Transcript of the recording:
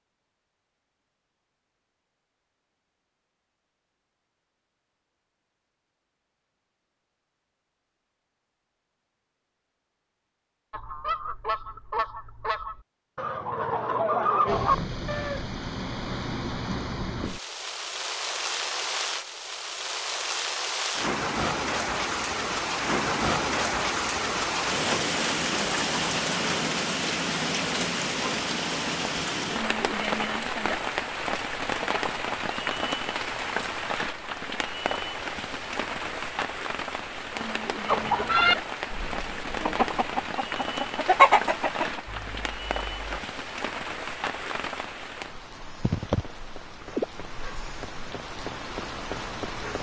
(no speech)